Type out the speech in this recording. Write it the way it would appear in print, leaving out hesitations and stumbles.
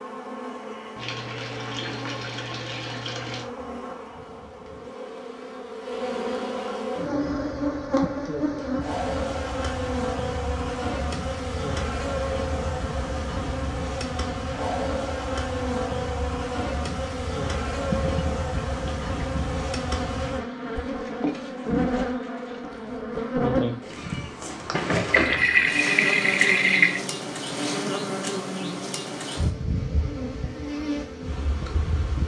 (no speech)